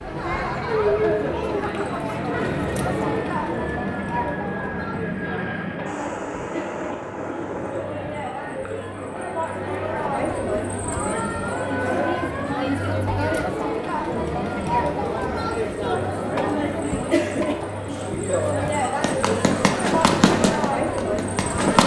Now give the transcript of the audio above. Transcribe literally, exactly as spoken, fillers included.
(no speech)